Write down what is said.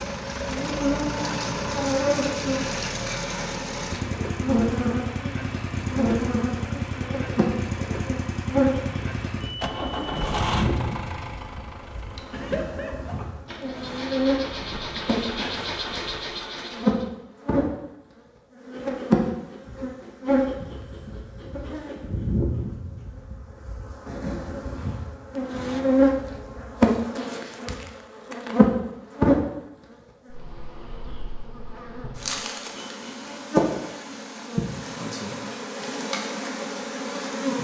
(no speech)